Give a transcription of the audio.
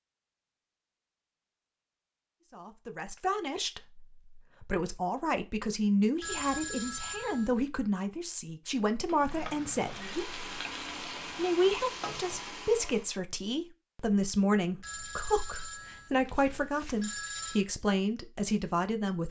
The rest vanished. But it was all right, because he knew he had it in his hand, though he could neither see. She went to Martha and said, "May we have just biscuits for tea?" "Them this morning, cook, and I'd quite forgotten," he explained, as he divided them with